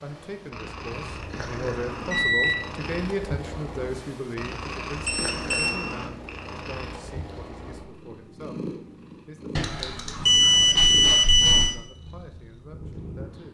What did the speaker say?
I'm taking this course in order, if possible, to gain the attention of those who believe that the principle of every man is going to seek what is useful for himself is the foundation of piety and virtue thereto.